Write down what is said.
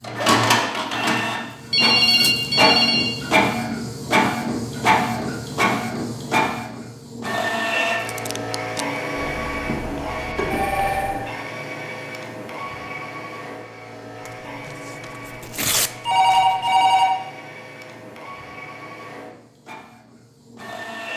(no speech)